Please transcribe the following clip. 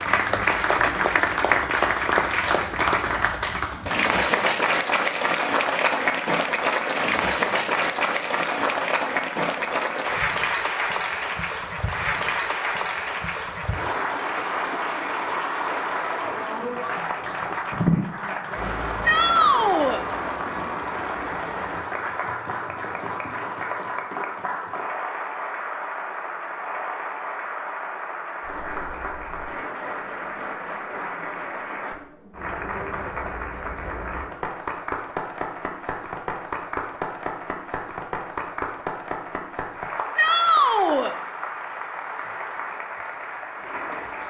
(no speech)